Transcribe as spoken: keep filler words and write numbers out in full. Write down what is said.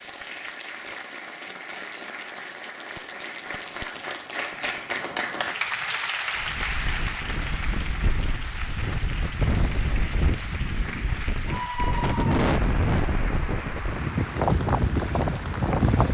(no speech)